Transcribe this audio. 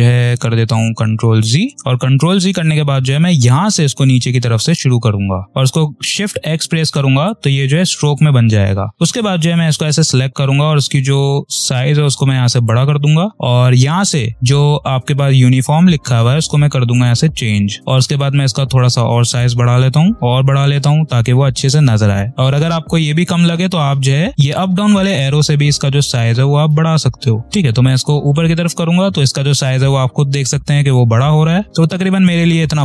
है कर देता हूँ Ctrl-Z और Ctrl-Z करने के बाद जो है मैं यहाँ से इसको नीचे की तरफ से शुरू करूंगा और इसको Shift-X प्रेस करूंगा तो ये जो है स्ट्रोक में बन जाएगा। उसके बाद जो है मैं इसको ऐसे सिलेक्ट करूंगा और इसकी जो साइज है उसको मैं यहाँ से बड़ा कर दूंगा और यहाँ से जो आपके पास यूनिफॉर्म लिखा हुआ है उसको मैं कर दूंगा यहाँ से चेंज और उसके बाद मैं इसका थोड़ा सा और साइज बढ़ा लेता हूँ ताकि वो अच्छे से नजर आए। और अगर आपको ये भी कम लगे तो आप जो है ये अप डाउन वाले एरो से भी इसका जो साइज है वो आप बढ़ा सकते हो। ठीक है, तो मैं इसको ऊपर की तरफ करूंगा तो इसका जो साइज है वो आप खुद देख सकते हैं कि वो बड़ा हो रहा है। तो तकरीबन मेरे लिए इतना